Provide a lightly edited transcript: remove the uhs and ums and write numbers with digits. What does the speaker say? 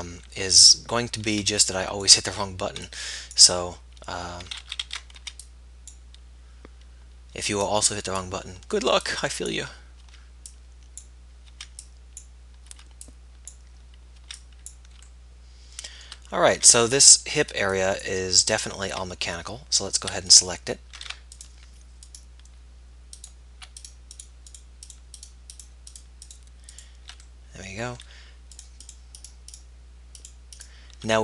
is going to be just that I always hit the wrong button. So if you will also hit the wrong button, good luck, I feel you. Alright, so this hip area is definitely all mechanical, so let's go ahead and select it. There we go.